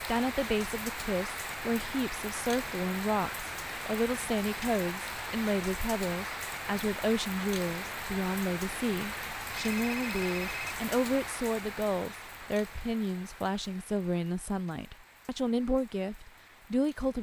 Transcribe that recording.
Down at the base of the cliffs were heaps of surf-worn rocks, or little sandy coves inlaid with pebbles, as with ocean jewels. Beyond lay the sea, shimmering in blue, and over it soared the gulls, their pinions flashing silver in the sunlight. Actual Minbour gift, duly cultivated